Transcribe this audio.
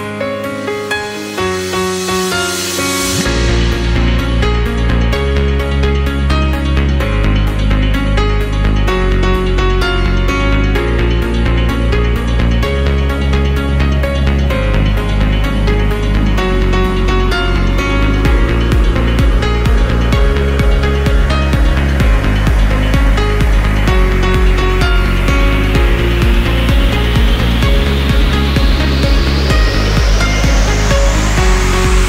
(no speech)